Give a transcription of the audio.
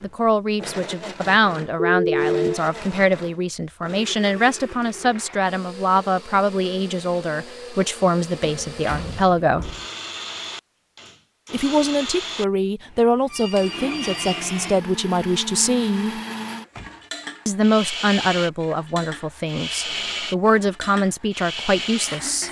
The coral reefs which abound around the islands are of comparatively recent formation and rest upon a substratum of lava probably ages older, which forms the base of the archipelago. If he was an antiquary, there are lots of old things at Saxonsteade which he might wish to see. This is the most unutterable of wonderful things. The words of common speech are quite useless.